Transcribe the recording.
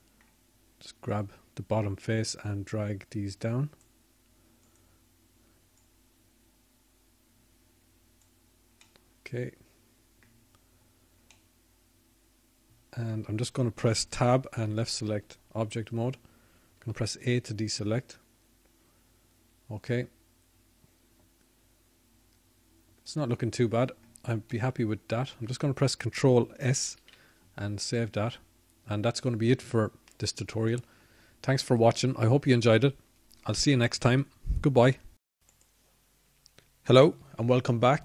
Just grab the bottom face and drag these down. Okay. And I'm just going to press Tab and left select object mode. I'm going to press A to deselect. Okay. It's not looking too bad. I'd be happy with that. I'm just going to press Control S and save that. And that's going to be it for this tutorial. Thanks for watching. I hope you enjoyed it. I'll see you next time. Goodbye. Hello and welcome back.